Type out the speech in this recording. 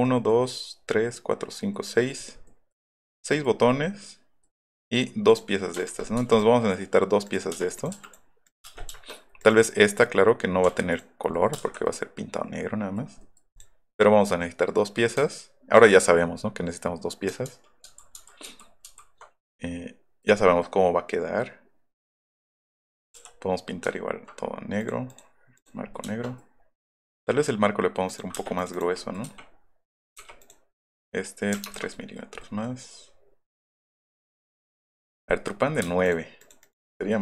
1, 2, 3, 4, 5, 6. 6 botones y 2 piezas de estas, ¿no? Entonces vamos a necesitar 2 piezas de esto. Tal vez esta, claro que no va a tener color porque va a ser pintado negro nada más. Pero vamos a necesitar 2 piezas. Ahora ya sabemos, ¿no?, que necesitamos 2 piezas. Ya sabemos cómo va a quedar. Podemos pintar igual todo negro. Marco negro. Tal vez el marco le podemos hacer un poco más grueso, ¿no? 3 milímetros más. A ver, Trupan de 9.